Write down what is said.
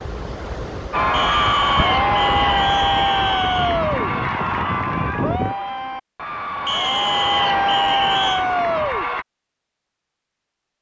(no speech)